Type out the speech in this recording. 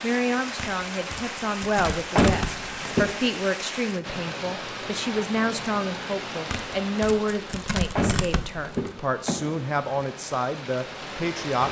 Mary Armstrong had kept on well with the rest. Her feet were extremely painful, but she was now strong and hopeful, and no word of complaint escaped her. Part soon have on its side the patriot